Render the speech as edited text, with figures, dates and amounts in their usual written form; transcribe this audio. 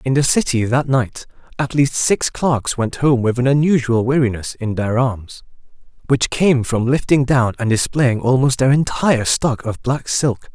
In the city that night, at least 6 clerks went home with an unusual weariness in their arms, which came from lifting down and displaying almost their entire stock of black silk